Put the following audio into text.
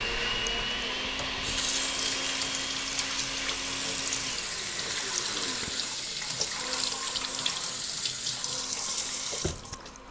(no speech)